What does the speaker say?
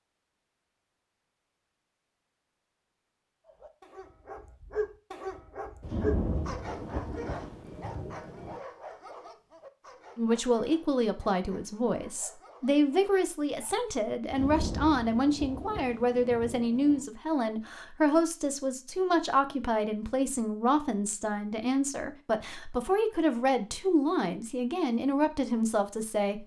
which will equally apply to its voice. They vigorously assented and rushed on, and when she inquired whether there was any news of Helen, her hostess was too much occupied in placing Rothenstein to answer. But before he could have read 2 lines, he again interrupted himself to say,